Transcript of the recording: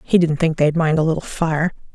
He didn't think they'd mind a little fire.